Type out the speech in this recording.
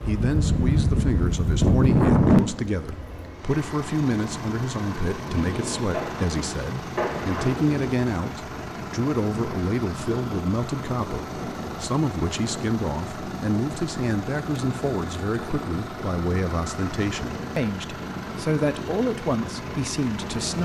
He then squeezed the fingers of his horny hand close together, put it for a few minutes under his armpit to make it sweat, as he said, and taking it again out, drew it over a ladle filled with melted copper, some of which he skimmed off, and moved his hand backwards and forwards very quickly by way of ostentation. Changed, so that all at once he seemed to snap.